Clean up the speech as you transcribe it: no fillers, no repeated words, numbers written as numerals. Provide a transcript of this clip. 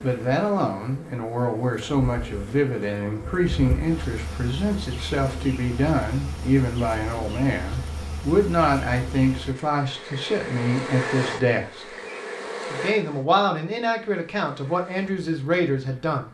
But that alone, in a world where so much of vivid and increasing interest presents itself to be done, even by an old man, would not, I think, suffice to set me at this desk. He gave them a wild and inaccurate account of what Andrews' raiders had done.